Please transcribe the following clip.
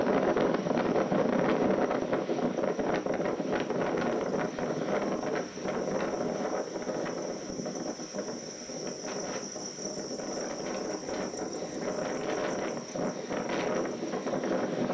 (no speech)